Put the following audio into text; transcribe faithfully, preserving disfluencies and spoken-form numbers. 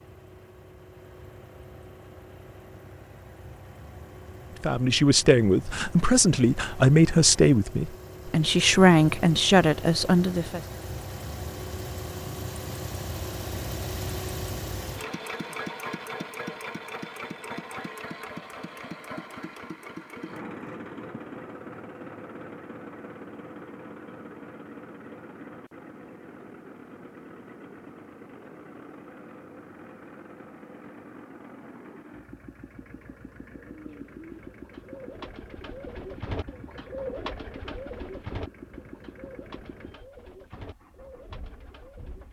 family she was staying with, and presently I made her stay with me. And she shrank and shuddered as under the fest.